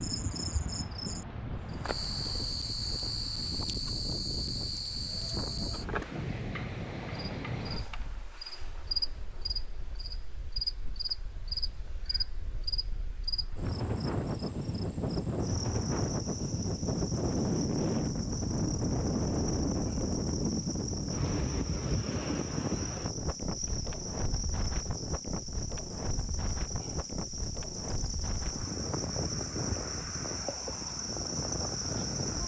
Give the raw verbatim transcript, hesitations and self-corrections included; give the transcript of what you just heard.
(no speech)